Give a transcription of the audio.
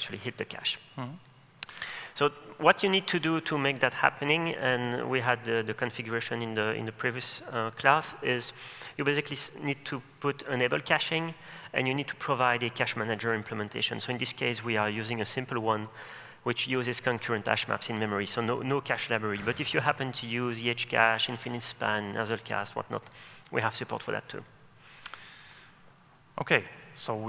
actually hit the cache. So what you need to do to make that happening, and we had the configuration in the previous class, is you basically need to put enable caching, and you need to provide a cache manager implementation. So in this case, we are using a simple one, which uses concurrent hash maps in memory, so no cache library. But if you happen to use EHCache, Infinite Span, Hazelcast, whatnot, we have support for that too. OK, so